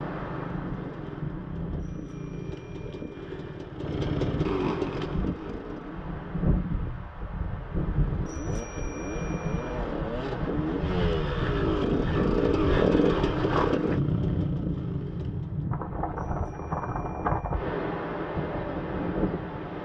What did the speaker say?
(no speech)